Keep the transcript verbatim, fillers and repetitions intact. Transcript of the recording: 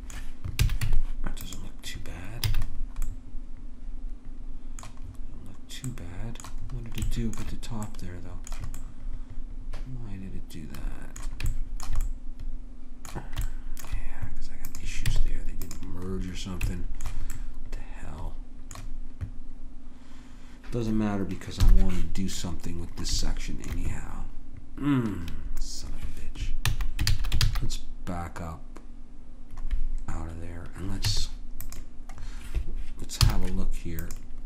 That doesn't look too bad. Doesn't look too bad. What did it do up at the top there, though? Why did it do that? Yeah, because I got issues there. They didn't merge or something. What the hell? Doesn't matter because I want to do something with this section anyhow. Mmm, son of a bitch. Let's back up out of there and let's let's have a look here.